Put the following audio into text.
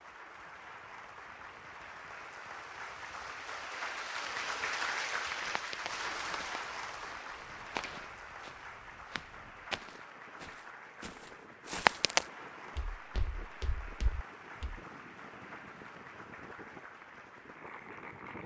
(no speech)